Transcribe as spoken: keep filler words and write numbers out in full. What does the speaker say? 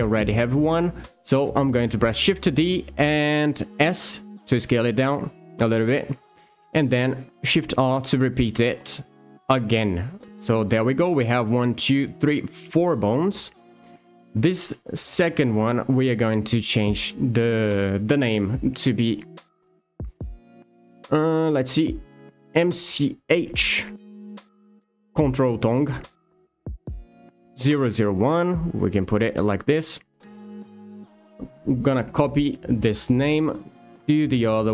already have one. So I'm going to press Shift D and S to scale it down a little bit. And then Shift R to repeat it again. So there we go. We have one, two, three, four bones. This second one, we are going to change the, the name to be, uh, let's see, M C H Control Tongue zero zero one. We can put it like this. I'm gonna copy this name to the other